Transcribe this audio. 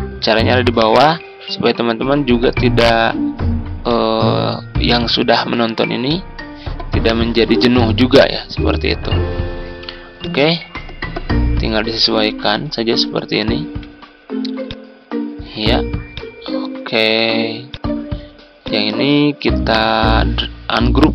Caranya ada di bawah, supaya teman-teman juga tidak yang sudah menonton ini tidak menjadi jenuh juga ya, seperti itu. Oke, tinggal disesuaikan saja seperti ini ya. Oke, yang ini kita ungroup